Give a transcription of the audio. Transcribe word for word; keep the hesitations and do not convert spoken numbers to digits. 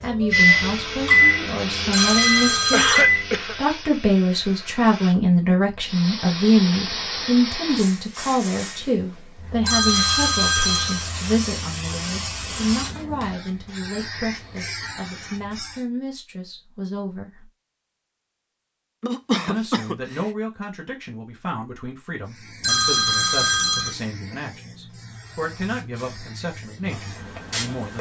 Have you been housebroken or some other mischief? Doctor Bayless was traveling in the direction of Viamede, intending to call there too, but having several patients to visit on the way, did not arrive until the late breakfast of its master and mistress was over. And assume that no real contradiction will be found between freedom and physical necessity of the same human actions, for it cannot give up the conception of nature any more than